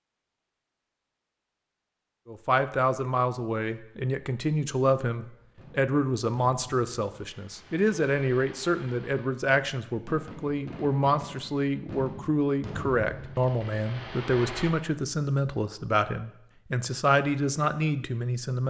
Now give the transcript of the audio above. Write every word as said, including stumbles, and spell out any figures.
Go five thousand miles away, and yet continue to love him, Edward was a monster of selfishness. It is at any rate certain that Edward's actions were perfectly, or monstrously, or cruelly correct. Normal man, that there was too much of the sentimentalist about him, and society does not need too many sentimentalists.